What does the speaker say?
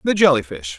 The jellyfish.